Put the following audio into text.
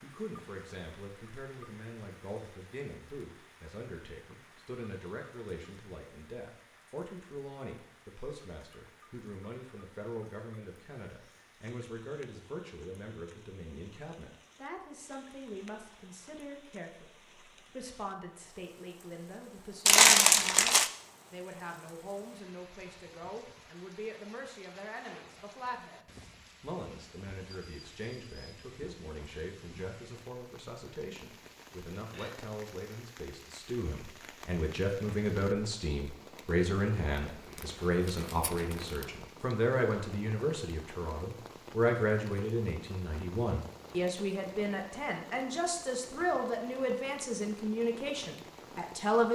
You couldn't, for example, have compared him with a man like Godfrey Bingham, who, as Undertaker, stood in a direct relation to life and death, or to Trelawney, the postmaster, who drew money from the federal government of Canada, and was regarded as virtually a member of the Dominion cabinet. That is something we must consider carefully, responded stately Glinda with a serene smile. They would have no homes and no place to go, and would be at the mercy of their enemies, the Flatheads. Mullins, the manager of the Exchange Bank, took his morning shave from Jeff as a form of resuscitation, with enough wet towels laid on his face to stew him, and with Jeff moving about in the steam, razor in hand, as brave as an operating surgeon. From there I went to the University of Toronto, where I graduated in 1891. Yes, we had been at 10, and just as thrilled at new advances in communication, at television,